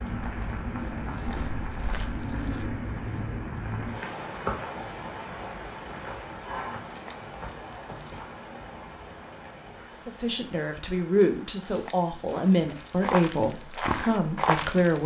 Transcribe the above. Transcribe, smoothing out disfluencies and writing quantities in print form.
Sufficient nerve to be rude to so awful a men are able to come and clear away.